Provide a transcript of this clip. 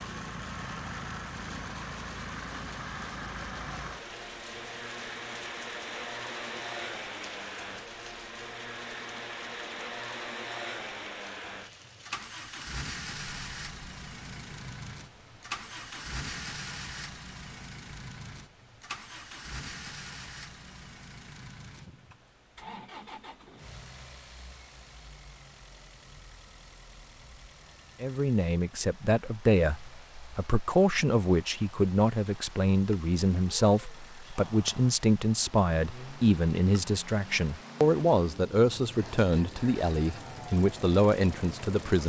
Every name except that of Dea, a precaution of which he could not have explained the reason himself, but which instinct inspired even in his distraction. For it was that Ursus returned to the alley in which the lower entrance to the prison